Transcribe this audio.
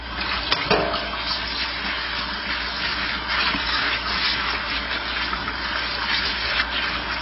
(no speech)